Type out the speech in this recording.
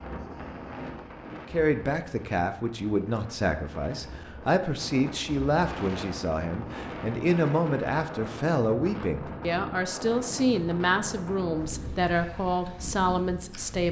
Carried back the calf which he would not sacrifice. I perceived she laughed when she saw him, and in a moment after fell a-weeping. Are still seen the massive rooms that are called Solomon's stable.